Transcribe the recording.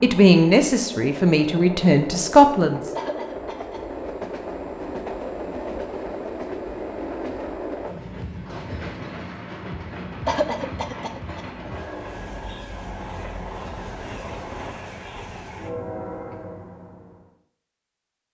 it being necessary for me to return to Scotland.